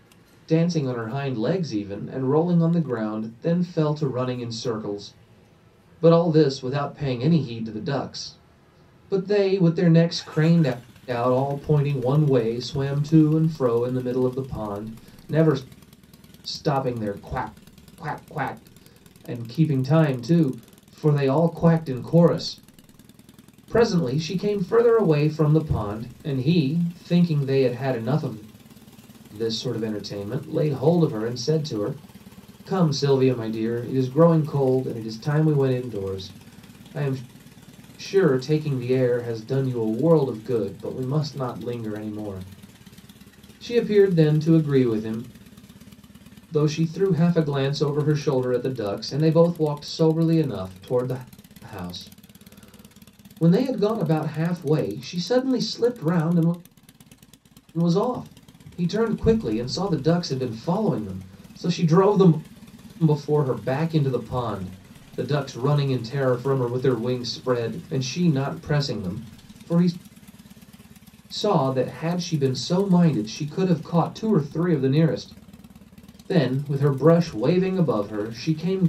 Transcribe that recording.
dancing on her hind legs even, and rolling on the ground, then fell to running in circles. But all this without paying any heed to the ducks. But they, with their necks craned out, all pointing one way, swam to and fro in the middle of the pond, never stopping their quack, quack, quack, and keeping time, too, for they all quacked in chorus. Presently she came further away from the pond, and he, thinking they had had enough of this sort of entertainment, laid hold of her and said to her, "Come, Sylvia, my dear, it is growing cold, and it is time we went indoors. I am sure taking the air has done you a world of good, but we must not linger any more." She appeared then to agree with him, though she threw half a glance over her shoulder at the ducks, and they both walked soberly enough toward the house. When they had gone about halfway, she suddenly slipped round and was off. He turned quickly and saw the ducks had been following them, so she drove them before her back into the pond, the ducks running in terror from her with their wings spread, and she not pressing them, for he saw that had she been so minded she could have caught 2 or 3 of the nearest. Then, with her brush waving above her, she came